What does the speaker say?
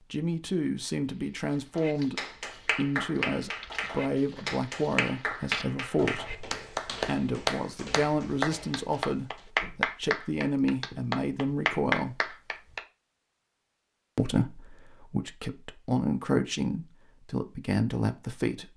Jimmy too seemed to be transformed into as brave a black warrior as ever fought, and it was the gallant resistance offered that checked the enemy and made them recoil. Water, which kept on encroaching till it began to lap the feet